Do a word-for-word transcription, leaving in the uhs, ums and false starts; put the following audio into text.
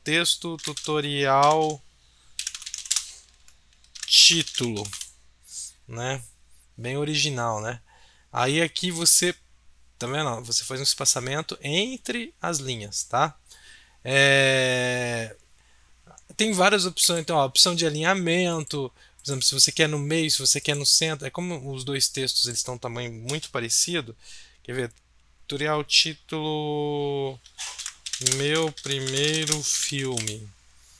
texto, tutorial, título, né? Bem original, né? Aí aqui você, tá vendo? Você faz um espaçamento entre as linhas, tá? É... Tem várias opções, então, ó, opção de alinhamento, por exemplo, se você quer no meio, se você quer no centro, é como os dois textos eles estão tamanho muito parecido. Quer ver? Tutorial, título, meu primeiro filme.